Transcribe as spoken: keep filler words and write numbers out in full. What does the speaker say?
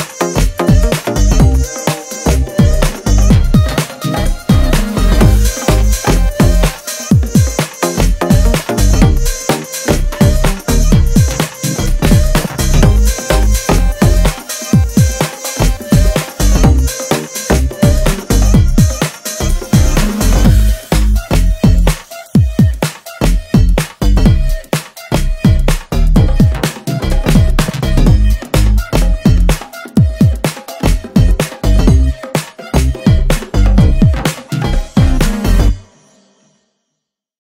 (no speech)